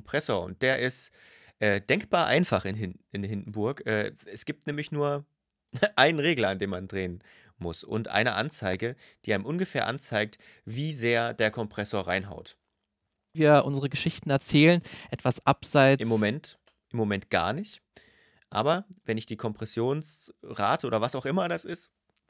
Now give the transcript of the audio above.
Kompressor und der ist denkbar einfach in Hindenburg. Es gibt nämlich nur einen Regler, an dem man drehen muss und eine Anzeige, die einem ungefähr anzeigt, wie sehr der Kompressor reinhaut. Wir unsere Geschichten erzählen, etwas abseits. Im Moment gar nicht. Aber wenn ich die Kompressionsrate oder was auch immer das ist,